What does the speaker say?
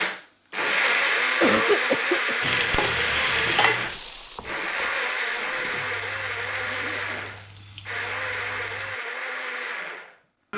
(no speech)